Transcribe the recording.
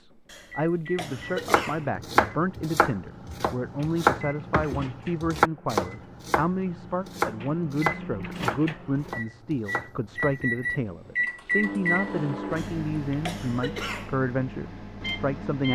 I would give the shirt off my back to be burnt into tinder, were it only to satisfy one feverish inquirer how many sparks at one good stroke of good flint and steel could strike into the tail of it. Think ye not that in striking these in, we might, peradventure, strike something